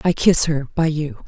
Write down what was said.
I kiss her by you.